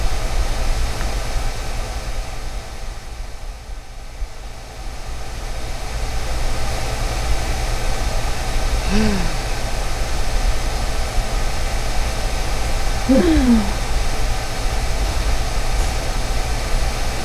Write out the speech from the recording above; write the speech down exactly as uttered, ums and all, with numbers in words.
Hmm.